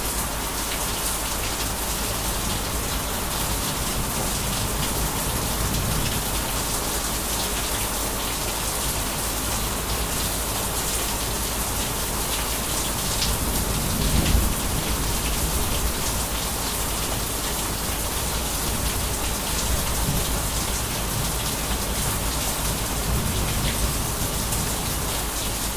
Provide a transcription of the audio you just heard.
(no speech)